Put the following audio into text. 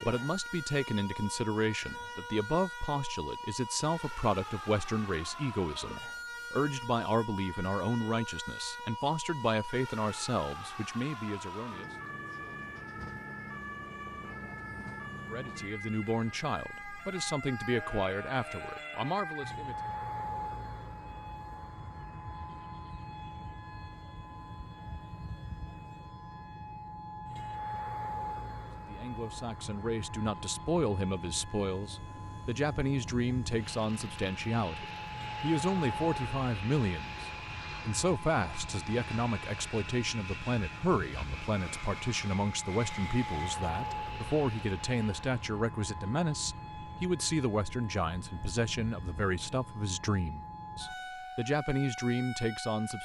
But it must be taken into consideration that the above postulate is itself a product of Western race egoism, urged by our belief in our own righteousness and fostered by a faith in ourselves which may be as erroneous. Heredity of the newborn child, but is something to be acquired afterward, a marvelous imitation. The Anglo-Saxon race do not despoil him of his spoils. The Japanese dream takes on substantiality. He is only 45 millions, and so fast does the economic exploitation of the planet hurry on the planet's partition amongst the Western peoples that, before he could attain the stature requisite to menace, he would see the Western giants in possession of the very stuff of his dreams. The Japanese dream takes on